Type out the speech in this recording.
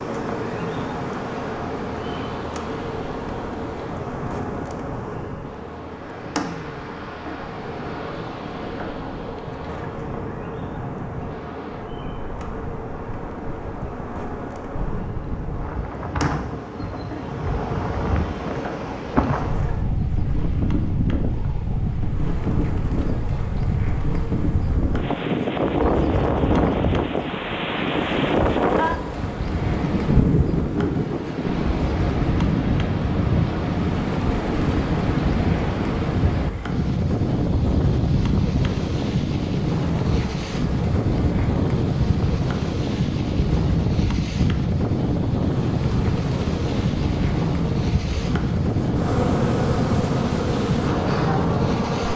(no speech)